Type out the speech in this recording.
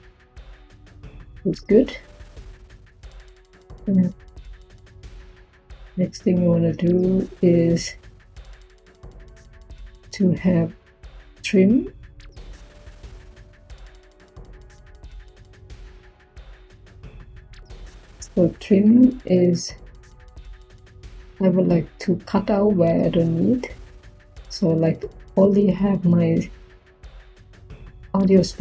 It's good. Next thing you want to do is to have trim. So trim is, I would like to cut out where I don't need. So like only have my audio